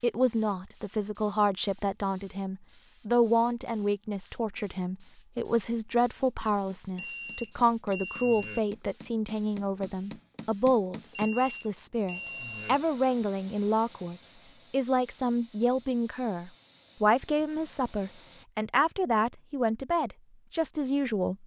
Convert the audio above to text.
It was not the physical hardship that daunted him, though want and weakness tortured him; it was his dreadful powerlessness to conquer the cruel fate that seemed hanging over them. A bold and restless spirit, ever wrangling in law courts, is like some yelping cur. Wife gave him his supper, and after that he went to bed, just as usual.